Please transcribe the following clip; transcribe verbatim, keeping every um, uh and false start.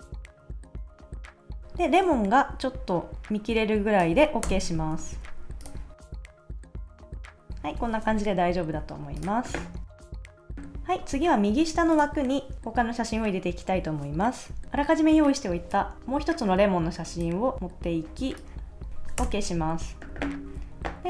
でレモンがちょっと見切れるぐらいで OK します。はい、こんな感じで大丈夫だと思います。はい、次は右下の枠に他の写真を入れていきたいと思います。あらかじめ用意しておいたもう一つのレモンの写真を持っていき OK します。で